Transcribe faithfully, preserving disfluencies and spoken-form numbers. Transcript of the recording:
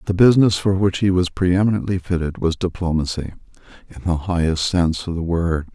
The business for which he was preeminently fitted was diplomacy, in the highest sense of the word.